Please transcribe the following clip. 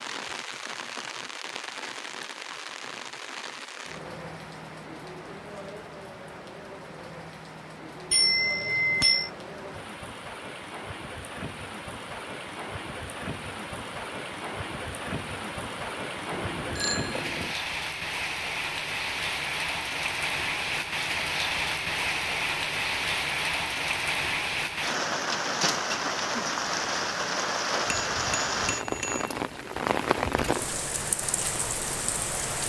(no speech)